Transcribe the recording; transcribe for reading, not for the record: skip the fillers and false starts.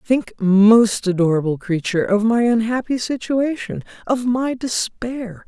Think, most adorable creature, of my unhappy situation, of my despair,